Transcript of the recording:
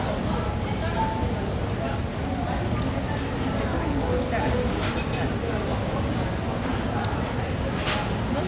(no speech)